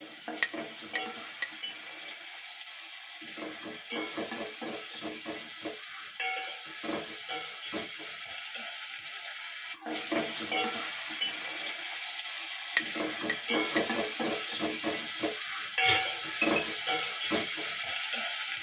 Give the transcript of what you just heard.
(no speech)